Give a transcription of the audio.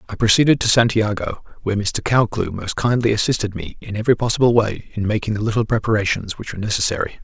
I proceeded to Santiago, where Mr. Cowclew most kindly assisted me in every possible way in making the little preparations which were necessary.